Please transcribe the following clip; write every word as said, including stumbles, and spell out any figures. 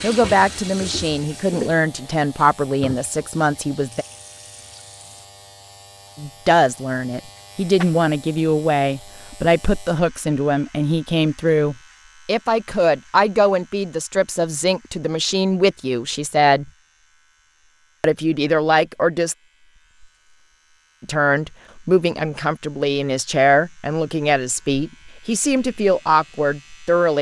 He'll go back to the machine. He couldn't learn to tend properly in the six months he was there. He does learn it. He didn't want to give you away, but I put the hooks into him, and he came through. If I could, I'd go and feed the strips of zinc to the machine with you, she said. But if you'd either like or dis... He turned, moving uncomfortably in his chair and looking at his feet. He seemed to feel awkward, thoroughly